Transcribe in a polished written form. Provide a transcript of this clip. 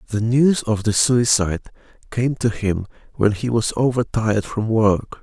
The news of the suicide came to him when he was overtired from work.